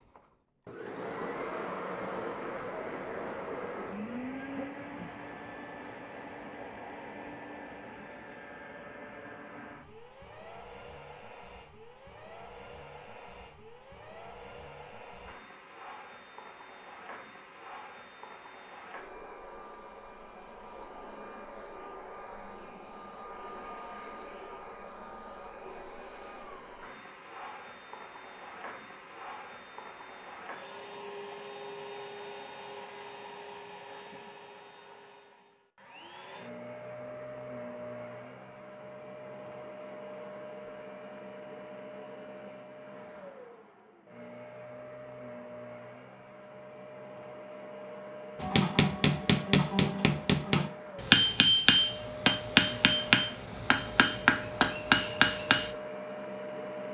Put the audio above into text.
(no speech)